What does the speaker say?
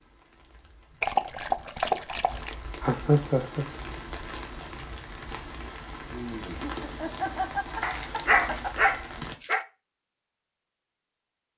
(no speech)